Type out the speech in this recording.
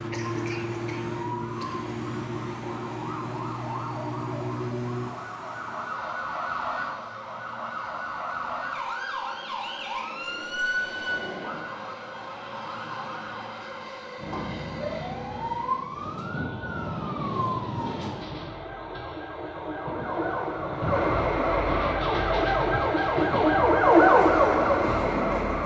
(no speech)